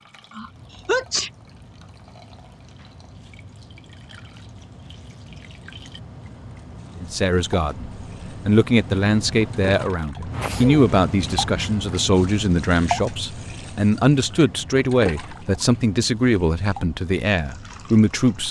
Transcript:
In Sarah's garden, and looking at the landscape there around him. He knew about these discussions of the soldiers in the dram shops, and understood straight away that something disagreeable had happened to the heir, whom the troops